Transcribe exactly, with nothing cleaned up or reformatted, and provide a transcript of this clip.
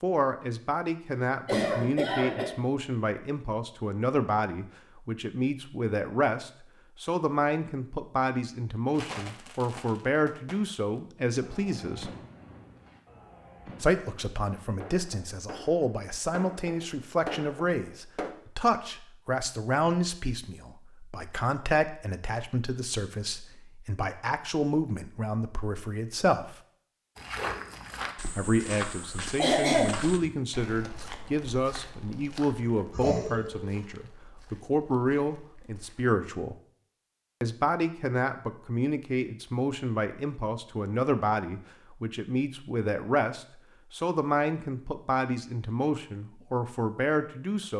Four, his body cannot but communicate its motion by impulse to another body, which it meets with at rest, so the mind can put bodies into motion, or forbear to do so, as it pleases. Sight looks upon it from a distance as a whole by a simultaneous reflection of rays. Touch grasps the roundness piecemeal, by contact and attachment to the surface, and by actual movement round the periphery itself. Every active sensation, when duly considered, gives us an equal view of both parts of nature, the corporeal and spiritual. His body cannot but communicate its motion by impulse to another body, which it meets with at rest, so the mind can put bodies into motion, or forbear to do so,